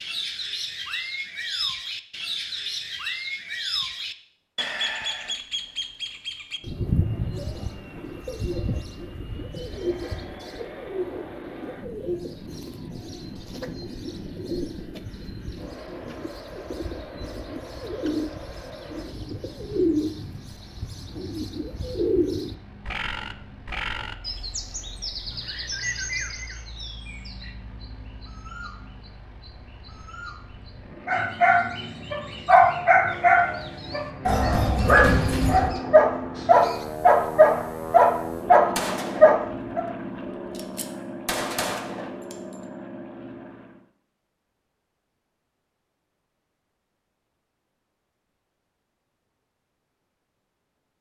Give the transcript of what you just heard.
(no speech)